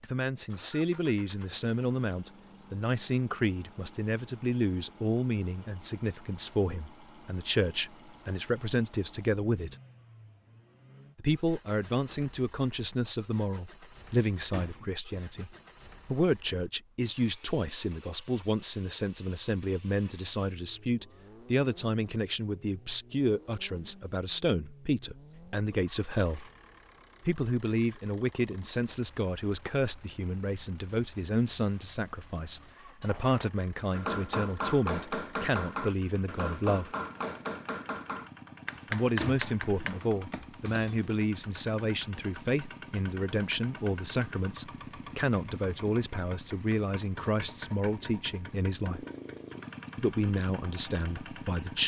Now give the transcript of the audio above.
If a man sincerely believes in the Sermon on the Mount, the Nicene Creed must inevitably lose all meaning and significance for him and the Church and its representatives together with it. The people are advancing to a consciousness of the moral, living side of Christianity. The word church is used twice in the Gospels, once in the sense of an assembly of men to decide a dispute, the other time in connection with the obscure utterance about a stone, Peter, and the gates of hell. People who believe in a wicked and senseless God who has cursed the human race and devoted his own Son to sacrifice, and a part of mankind to eternal torment, cannot believe in the God of love. And what is most important of all, the man who believes in salvation through faith in the redemption or the sacraments cannot devote all his powers to realizing Christ's moral teaching in his life that we now understand by the Church.